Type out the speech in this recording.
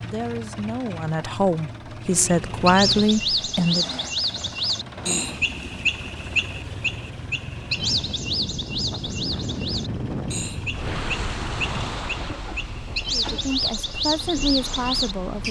"There is no one at home," he said quietly, and to think as pleasantly as possible of